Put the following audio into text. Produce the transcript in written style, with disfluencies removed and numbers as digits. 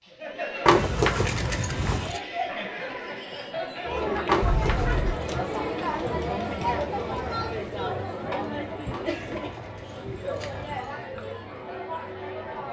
(no speech)